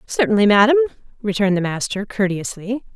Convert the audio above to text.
"Certainly, madam," returned the master, courteously.